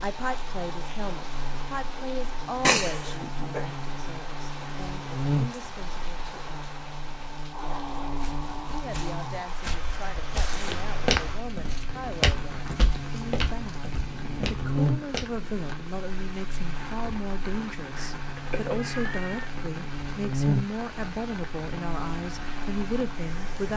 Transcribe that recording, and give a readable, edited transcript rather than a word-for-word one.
I pipe-clayed his helmet. Pipe cleaners always should be active service, and is indispensable to all. He had the audacity to try to cut me out with a woman in Cairo once. He's bad, and the coolness of a villain not only makes him far more dangerous, but also directly makes him more abominable in our eyes than he would have been without